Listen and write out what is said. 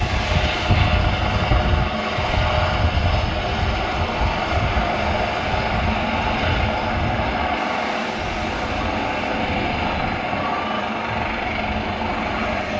(no speech)